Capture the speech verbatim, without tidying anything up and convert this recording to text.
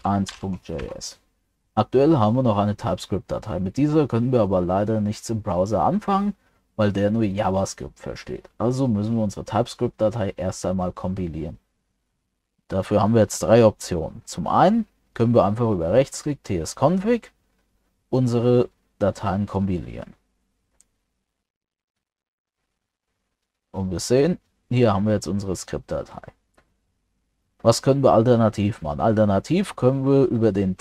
eins.js. Aktuell haben wir noch eine TypeScript-Datei. Mit dieser können wir aber leider nichts im Browser anfangen, weil der nur JavaScript versteht. Also müssen wir unsere TypeScript-Datei erst einmal kompilieren. Dafür haben wir jetzt drei Optionen. Zum einen können wir einfach über Rechtsklick tsconfig unsere Dateien kompilieren. Und wir sehen, hier haben wir jetzt unsere Skriptdatei. Was können wir alternativ machen? Alternativ können wir über den